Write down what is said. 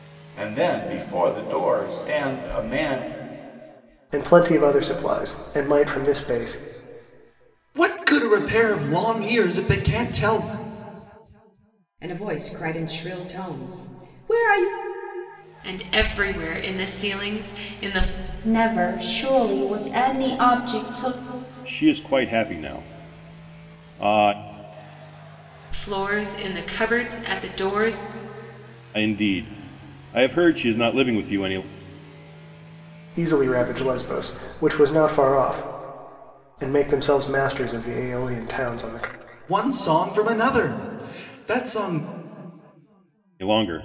And then, before the door, stands a man. And plenty of other supplies, and might from this base. What good a repair of long ears if they can't tell? And a voice cried in shrill tones, "Where are you?" And everywhere, in the ceilings, in the... Never, surely, was any object so... She is quite happy now. Floors, in the cupboards, at the doors. Indeed. I have heard she is not living with you any... Easily ravage Lesbos, which was not far off, and make themselves masters of the Aeolian towns on the... One song from another! That song... Longer.